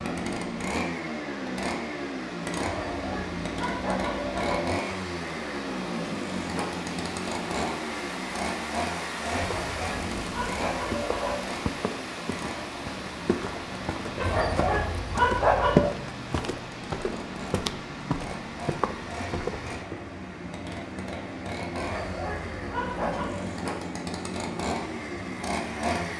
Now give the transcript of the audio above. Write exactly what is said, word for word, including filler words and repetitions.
(no speech)